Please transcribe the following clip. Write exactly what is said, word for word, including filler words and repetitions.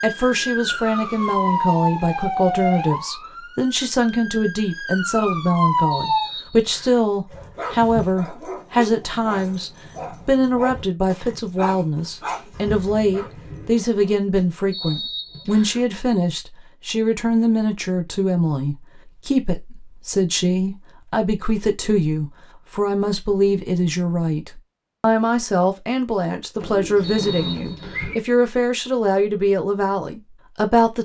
At first she was frantic and melancholy by quick alternatives. Then she sunk into a deep and settled melancholy, which still, however, has at times been interrupted by fits of wildness, and of late these have again been frequent. When she had finished, she returned the miniature to Emily. "Keep it," said she. "I bequeath it to you, for I must believe it is your right. I myself and Blanche the pleasure of visiting you, if your affairs should allow you to be at La Vallée, about the